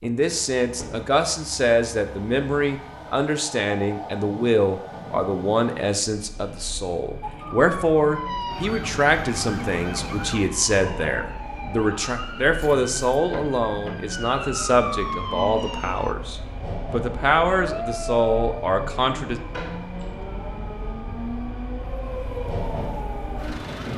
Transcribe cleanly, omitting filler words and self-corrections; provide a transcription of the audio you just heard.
In this sense, Augustine says that the memory, understanding, and the will are the one essence of the soul. Wherefore, he retracted some things which he had said there. Therefore, the soul alone is not the subject of all the powers, but the powers of the soul are